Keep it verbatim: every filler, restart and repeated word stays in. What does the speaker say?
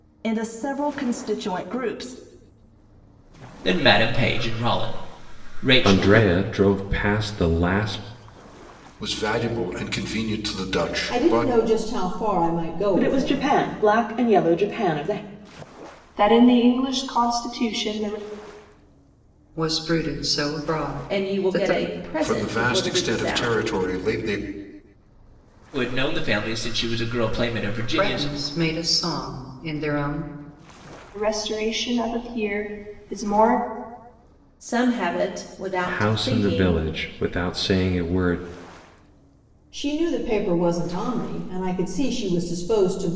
into several constituent groups. Then Madam Page and Rollin. Rachel. Andrea drove past the last. Was valuable and convenient to the Dutch. I didn't but... know just how far I might go. But it was Japan, black and yellow Japan of the. That in the English Constitution there was prudence so abroad, and you will get a present from the vast extent of territory lately. Who had known the family since she was a girl playmate of Virginia's. Friends made a song in their own. The restoration of it here is more. Some have it without house thinking. In the village without saying a word. She knew the paper wasn't on me, and I could see she was disposed to